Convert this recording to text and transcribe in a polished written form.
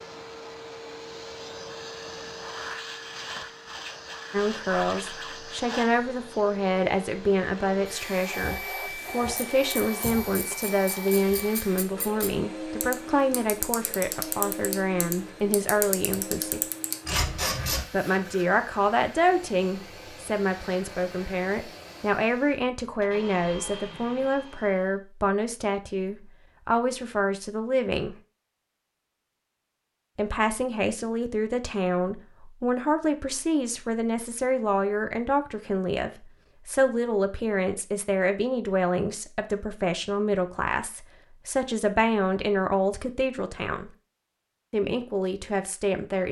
Brown curls, shaken over the forehead as it bent above its treasure, bore sufficient resemblance to those of the young gentleman before me to proclaim it a portrait of Arthur Graham in his early infancy. "But, my dear, I call that doting," said my plain-spoken parent. Now every antiquary knows that the formula of prayer, bonus statu, always refers to the living. In passing hastily through the town, one hardly perceives where the necessary lawyer and doctor can live. So little appearance is there of any dwellings of the professional middle class, such as abound in our old cathedral town, them equally to have stamped their